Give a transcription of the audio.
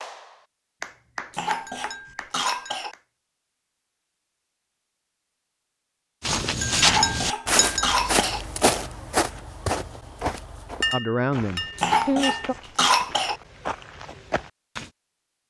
Around them.